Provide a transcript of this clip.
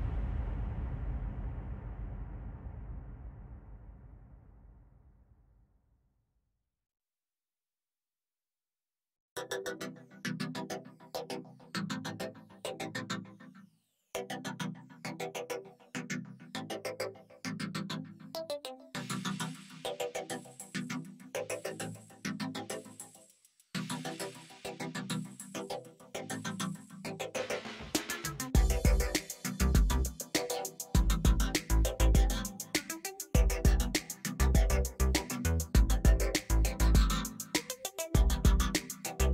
(no speech)